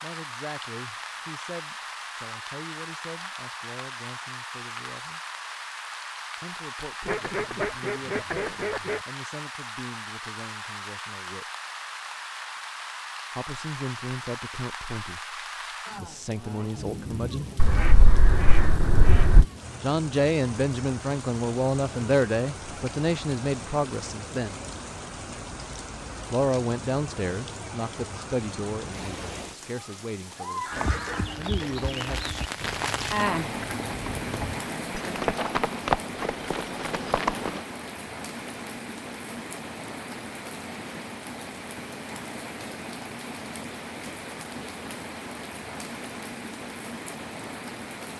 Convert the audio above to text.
Not exactly. He said, shall I tell you what he said? Asked Laura, glancing furtively at him. Time to report and the senator beamed with his own congressional wit. Hopperson's influence ought to count 20. The sanctimonious old curmudgeon. John Jay and Benjamin Franklin were well enough in their day, but the nation has made progress since then. Laura went downstairs, knocked at the study door, and entered, scarcely waiting for the response. I knew you would only have to...